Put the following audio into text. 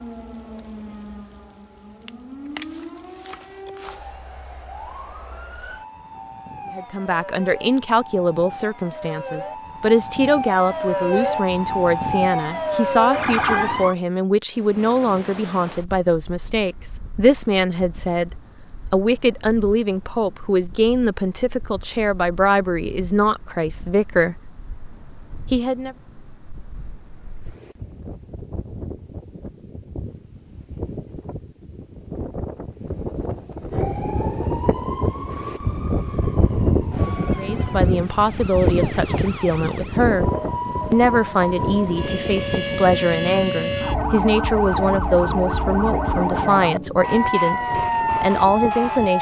He had come back under incalculable circumstances. But as Tito galloped with a loose rein towards Siena, he saw a future before him in which he would no longer be haunted by those mistakes. This man had said, "A wicked, unbelieving pope who has gained the pontifical chair by bribery is not Christ's vicar." He had never raised by the impossibility of such concealment with her. Never find it easy to face displeasure and anger. His nature was one of those most remote from defiance or impudence, and all his inclinations